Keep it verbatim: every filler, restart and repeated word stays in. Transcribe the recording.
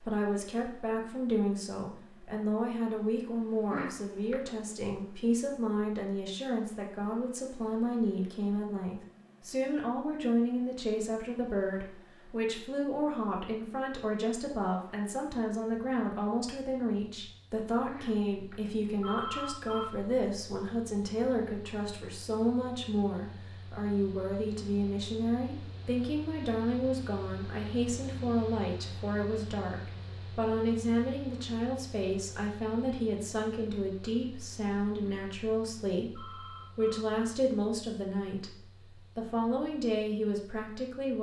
but I was kept back from doing so, and though I had a week or more of severe testing, peace of mind and the assurance that God would supply my need came at length. Soon all were joining in the chase after the bird, which flew or hopped in front or just above, and sometimes on the ground almost within reach. The thought came, if you cannot trust God for this, when Hudson Taylor could trust for so much more, are you worthy to be a missionary? Thinking my darling was gone, I hastened for a light, for it was dark. But on examining the child's face, I found that he had sunk into a deep, sound, natural sleep, which lasted most of the night. The following day he was practically